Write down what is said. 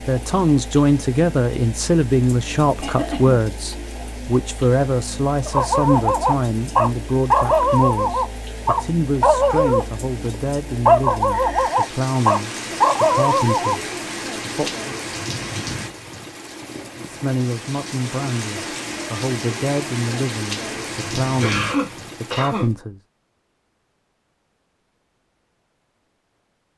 Their tongues join together in syllabing the sharp-cut words, which forever slice asunder time and the broad-backed moors, the timbers strain to hold the dead and the living, the ploughman, the carpenter, the foxes, smelling of mutton brandy, to hold the dead and the living, the ploughman, the carpenters.